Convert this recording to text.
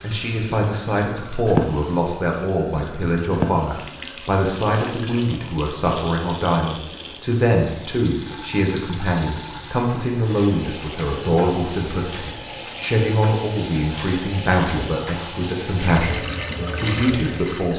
And she is by the side of the poor who have lost their all by pillage or fire, by the side of the wounded who are suffering or dying. To them, too, she is a companion, comforting the lowliest with her adorable simplicity, shedding on all the increasing bounty of her exquisite compassion. The weakest that falls